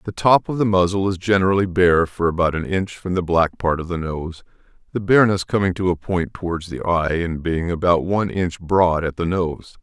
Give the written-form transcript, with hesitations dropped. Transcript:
The top of the muzzle is generally bare for about an inch from the black part of the nose, the bareness coming to a point towards the eye and being about 1 inch broad at the nose.